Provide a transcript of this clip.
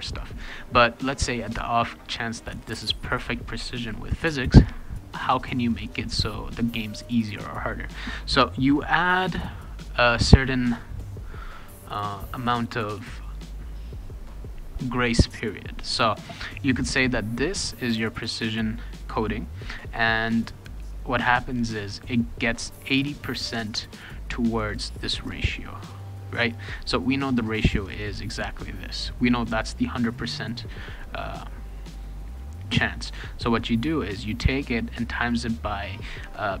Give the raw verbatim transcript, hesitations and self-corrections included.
stuff. But let's say at the off chance that this is perfect precision with physics, how can you make it so the game's easier or harder? So you add a certain uh, amount of grace period. So you could say that this is your precision coding, and what happens is it gets eighty percent towards this ratio, right? So we know the ratio is exactly this. We know that's the one hundred percent uh, chance. So what you do is you take it and times it by uh,